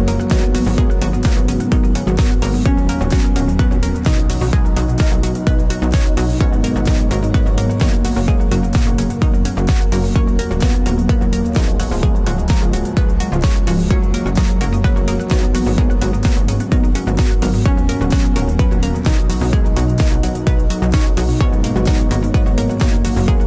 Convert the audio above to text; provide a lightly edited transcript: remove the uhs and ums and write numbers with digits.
(no speech)